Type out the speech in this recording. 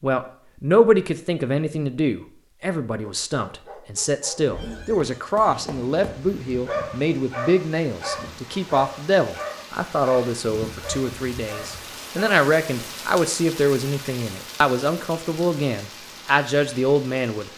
Well, nobody could think of anything to do. Everybody was stumped and sat still. There was a cross in the left boot heel made with big nails to keep off the devil. I thought all this over for 2 or 3 days, and then I reckoned I would see if there was anything in it. I was uncomfortable again. I judged the old man would